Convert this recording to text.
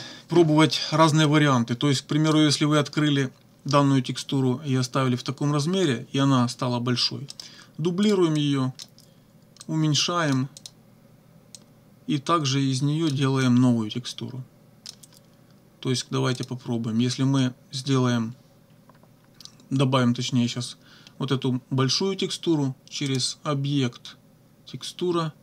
пробовать разные варианты. То есть, к примеру, если вы открыли данную текстуру и оставили в таком размере, и она стала большой, дублируем ее, уменьшаем и также из нее делаем новую текстуру. То есть давайте попробуем. Если мы добавим точнее сейчас вот эту большую текстуру через объект текстура,